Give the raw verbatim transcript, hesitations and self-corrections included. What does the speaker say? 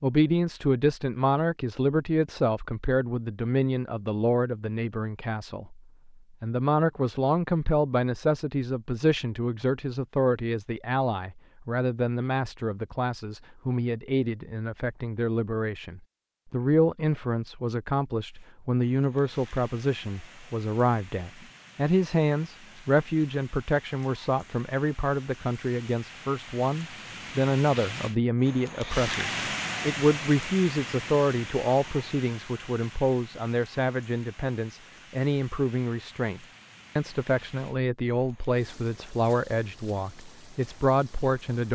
Obedience to a distant monarch is liberty itself compared with the dominion of the lord of the neighboring castle. And the monarch was long compelled by necessities of position to exert his authority as the ally rather than the master of the classes whom he had aided in effecting their liberation. The real inference was accomplished when the universal proposition was arrived at. At his hands, refuge and protection were sought from every part of the country against first one, then another of the immediate oppressors. It would refuse its authority to all proceedings which would impose on their savage independence any improving restraint. Glanced affectionately at the old place with its flower-edged walk, its broad porch and